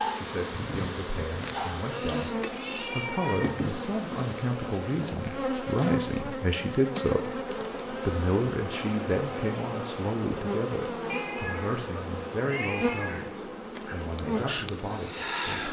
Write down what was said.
she said to the younger pair and went down, her color, for some unaccountable reason, rising as she did so. The miller and she then came on slowly together, conversing in very low tones, and when they got to the bottom,